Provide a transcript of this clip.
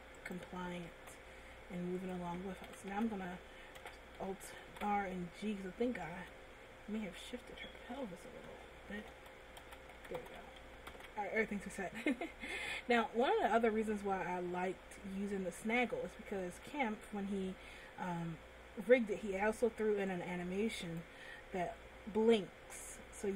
compliant and moving along with us. Now I'm going to Alt R and G, because I think I may have shifted her pelvis a little bit. There we go. Alright, everything's reset. Now, one of the other reasons why I liked using the snaggle is because Kemp, when he rigged it, he also threw in an animation that blinks. So